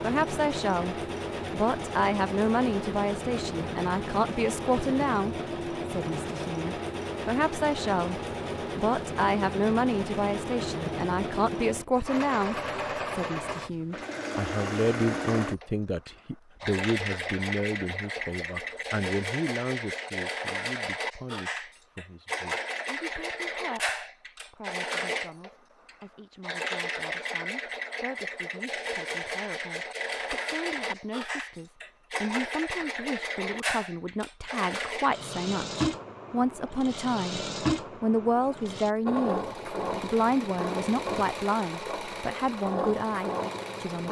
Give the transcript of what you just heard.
Perhaps I shall. But I have no money to buy a station, and I can't be a squatter now, said Mr. Hume. Perhaps I shall. But I have no money to buy a station, and I can't be a squatter now, said Mr. Hume. I have led him on to think that the will has been made in his favor, and when he learns the truth, he will be punished for his deed. Will you badly hurt? Cried Mrs. MacDonald, as each mother dragged out a son. Fergus was used to taking care of her, but Sandy had no sisters, and he sometimes wished the little cousin would not tag quite so much. Once upon a time, when the world was very new, the blind one was not quite blind, but had one good eye, which is on the